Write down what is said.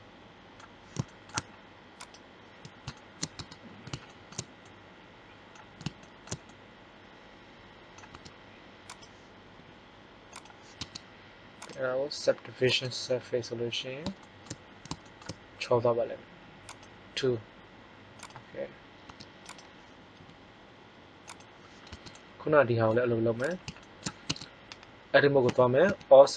subdivision surface ဆိုလို့ရှိရင်ချောသွားပါလိမ့်မယ်2 okay ခုနဒီဟာကိုလည်းအလုပ်လုပ်မယ် edit mode ကိုသွားမယ်all